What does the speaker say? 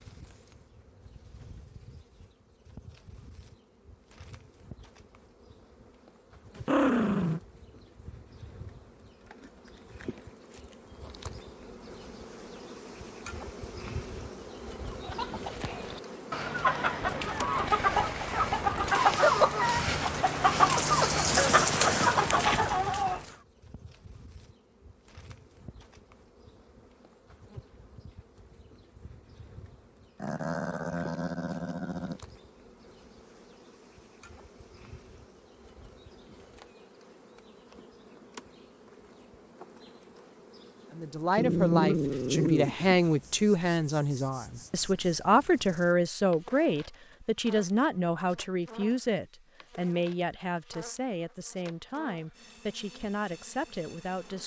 The delight of her life should be to hang with 2 hands on his arm. This which is offered to her is so great that she does not know how to refuse it, and may yet have to say at the same time that she cannot accept it without